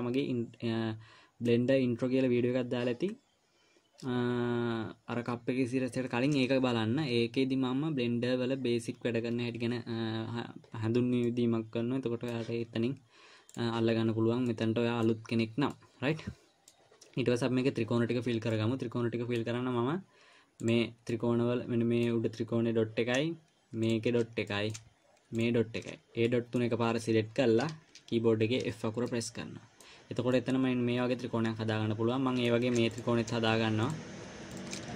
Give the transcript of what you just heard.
මගේ Blender intro කියලා video එකක් දාලා ඇති. අර කප් එකේ සීරීස් එකට කලින් ඒක බලන්න. ඒකෙදි මම Blender වල බේසික් වැඩ කරන හැටි ගැන හඳුන්වීමක් කරනවා. එතකොට ඔයාලට එතනින් අල්ල ගන්න පුළුවන්. මෙතනට ඔයා අලුත් කෙනෙක් නම් right. ඊට පස්සේ අපි මේක ත්‍රිකෝණ ටික ෆිල් කරගමු. ත්‍රිකෝණ ටික ෆිල් කරන්න මම මේ ත්‍රිකෝණ වල මෙන්න මේ උඩ ත්‍රිකෝණේ ඩොට් එකයි මේකේ ඩොට් එකයි මේ ඩොට් එකයි. ඒ ඩොට් තුන එකපාර සිලෙක්ට් කරලා කීබෝඩ් එකේ F අකුර ප්‍රෙස් කරනවා. එතකොට එතන මම මේ වගේ ත්‍රිකෝණයක් හදා ගන්න පුළුවන්. මම ඒ වගේ මේ ත්‍රිකෝණෙත් හදා ගන්නවා.